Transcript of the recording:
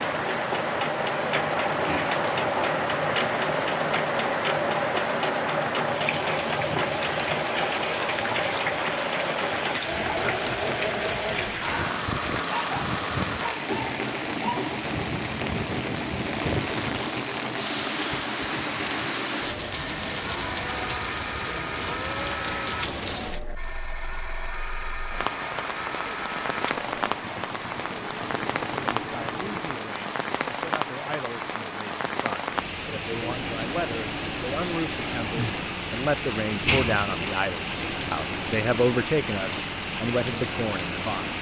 Out their idols in the blazing sun. And if they want dry weather, they unroof the temples and let the rain pour down on the idols' houses. They have overtaken us and wetted the corn in the barn.